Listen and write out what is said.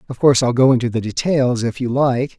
Of course, I'll go into the details if you like,